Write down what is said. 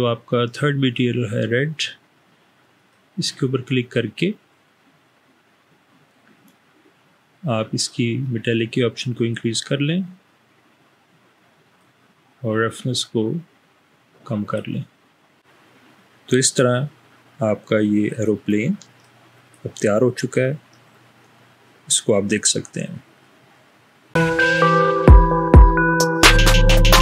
तो आपका third material है रेड, इसके ऊपर क्लिक करके आप इसकी मेटेलिक के ऑप्शन को इंक्रीज़ कर लें और रफनेस को कम कर लें। तो इस तरह आपका ये एरोप्लेन अब तैयार हो चुका है, इसको आप देख सकते हैं।